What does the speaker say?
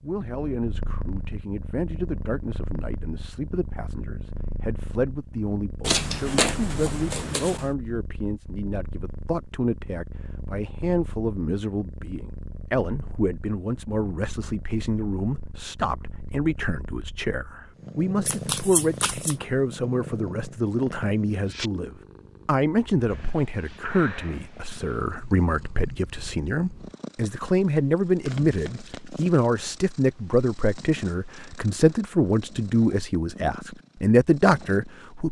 Will Halley and his crew, taking advantage of the darkness of night and the sleep of the passengers, had fled with the only boat. Surely 2 resolute and well-armed Europeans need not give a thought to an attack by a handful of miserable beings. Ellen, who had been once more restlessly pacing the room, stopped and returned to his chair. We must get the poor wretch taken care of somewhere for the rest of the little time he has to live. I mentioned that a point had occurred to me, sir, remarked Pedgift Sr. As the claim had never been admitted, even our stiff-necked brother practitioner consented for once to do as he was asked, and that the doctor, who